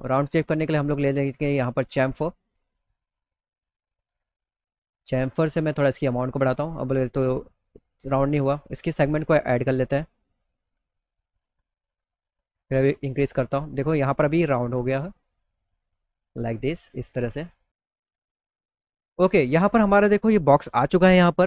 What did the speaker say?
Round check करने के लिए हम लोग ले लेंगे यहाँ पर चैम्फर से मैं थोड़ा इसकी अमाउंट को बढ़ाता हूँ। अब बोले तो राउंड नहीं हुआ, इसकी सेगमेंट को ऐड कर लेते हैं। फिर अभी इंक्रीज़ करता हूँ, देखो यहाँ पर अभी राउंड हो गया है लाइक दिस, इस तरह से। ओके, यहाँ पर हमारा देखो ये बॉक्स आ चुका है यहाँ पर।